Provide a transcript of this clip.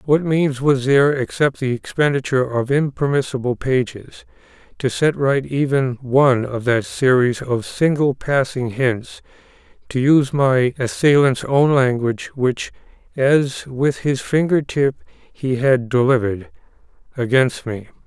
What means was there except the expenditure of impermissible pages to set right even one of that series of single passing hints, to use my assailant's own language, which, as with his fingertip he had delivered against me?